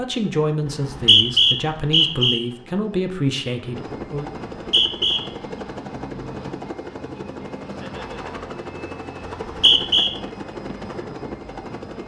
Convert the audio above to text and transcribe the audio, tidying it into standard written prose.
Such enjoyments as these, the Japanese believe, cannot be appreciated.